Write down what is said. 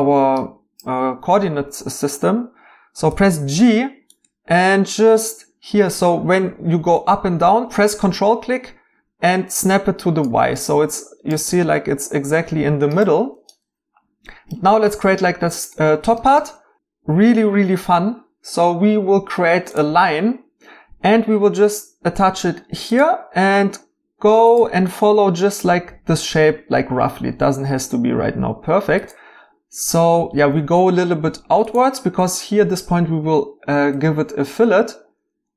our coordinate system. So press G and just here. So when you go up and down, press Control click and snap it to the Y. So it's, you see, like it's exactly in the middle. Now let's create like this top part. Really fun. So we will create a line and we will just attach it here and go and follow just like this shape, like roughly. It doesn't have to be right now perfect. So yeah, we go a little bit outwards because here at this point we will give it a fillet.